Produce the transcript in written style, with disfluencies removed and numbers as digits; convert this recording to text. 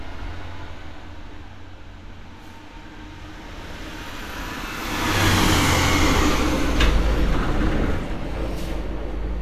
(no speech)